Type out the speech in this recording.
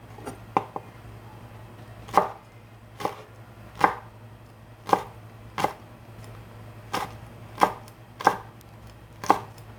(no speech)